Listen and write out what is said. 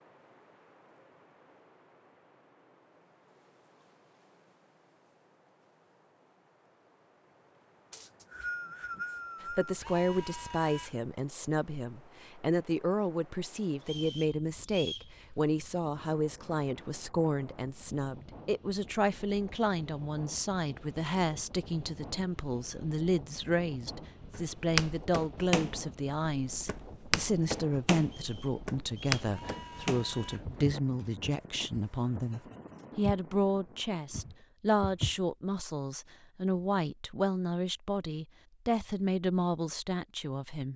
That the squire would despise him and snub him, and that the earl would perceive that he had made a mistake when he saw how his client was scorned and snubbed. It was a trifle inclined on one side, with the hair sticking to the temples and the lids raised, displaying the dull globes of the eyes. The sinister event that had brought them together threw a sort of dismal dejection upon them. He had a broad chest, large short muscles, and a white, well-nourished body. Death had made a marble statue of him.